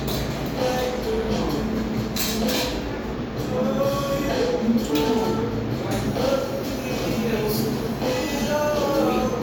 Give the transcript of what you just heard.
(no speech)